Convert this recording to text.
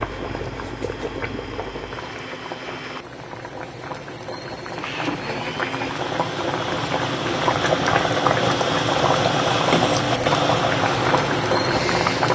(no speech)